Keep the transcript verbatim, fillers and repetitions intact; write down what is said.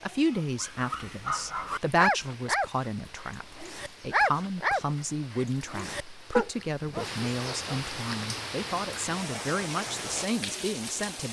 A few days after this, the bachelor was caught in a trap, a common, clumsy wooden trap, put together with nails and twine. They thought it sounded very much the same as being sent to